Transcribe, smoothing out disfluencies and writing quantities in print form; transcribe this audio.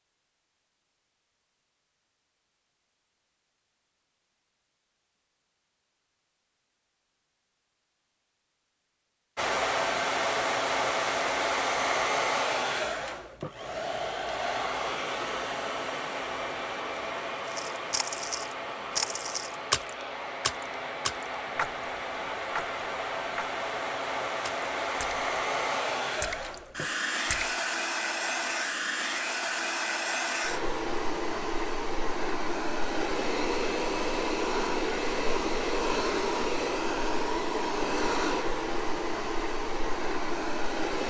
(no speech)